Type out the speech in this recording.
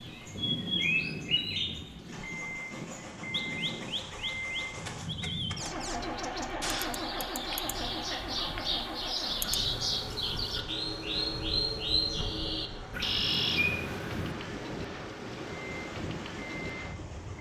(no speech)